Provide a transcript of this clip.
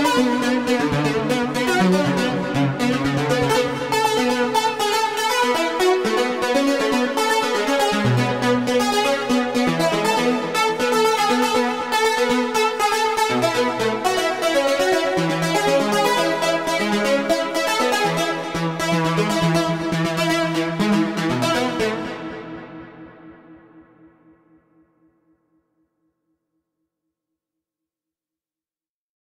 (no speech)